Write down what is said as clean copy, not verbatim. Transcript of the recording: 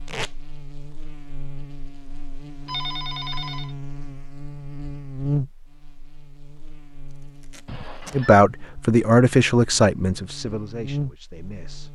About for the artificial excitements of civilization which they miss.